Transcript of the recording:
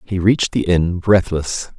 He reached the inn breathless.